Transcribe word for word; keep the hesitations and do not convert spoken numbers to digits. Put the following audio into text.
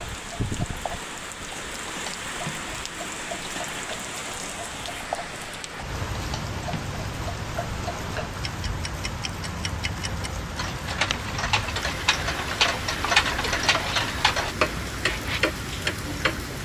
(no speech)